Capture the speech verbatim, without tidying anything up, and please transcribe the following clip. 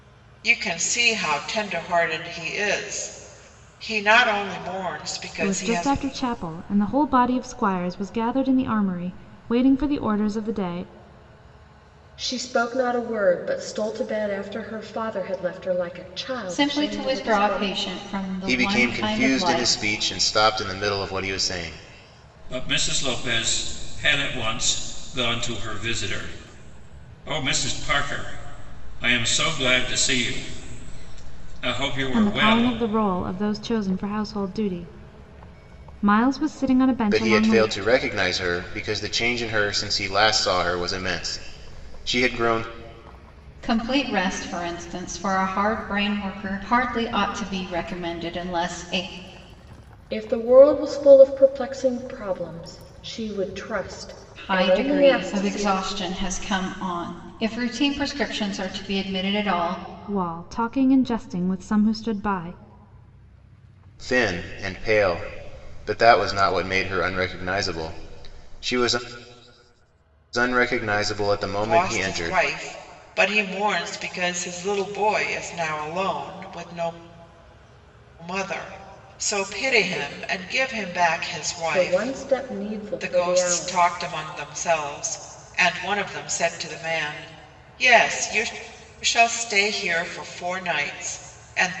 You can see how tender hearted he is. He not only mourns because It was he just has... after chapel, and the whole body of squires was gathered in the armory, waiting for the orders of the day. She spoke not a word, but stole to bed after her father had left her like a child. Simply to withdraw a patient from the He became confused in his speech and stopped in the middle of what he was saying. But Missus Lopez had at once gone to her visitor. "Oh, Missus Parker, I am so glad to see you. I hope you were well." And the calling of the roll of those chosen for household duty. Miles was sitting on a bench. But he had failed to recognize her because the change in her since he last saw her was immense. She had grown. Complete rest, for instance, for a hard brain worker hardly ought to be recommended unless a... If the world was full of perplexing problems, she would trust. High degree of exhaustion has come on. If routine prescriptions are to be admitted at all... While talking and jesting with some who stood by. Thin and pale, but that was not what made her unrecognizable. She was unrecognizable at the moment he entered. His wife, but he mourns because his little boy is now alone with no mother. So pity him and give him back his wife. The one step needful. The ghosts talked among themselves, and one of them said to the man, "Yes, you shall stay here for four nights, and